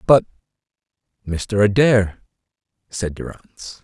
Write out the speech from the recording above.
"But, Mr. Adair," said Durrance,